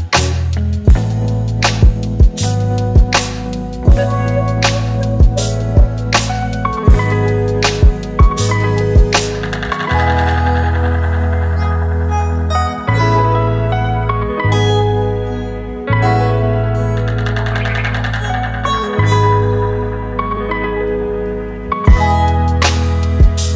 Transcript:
(no speech)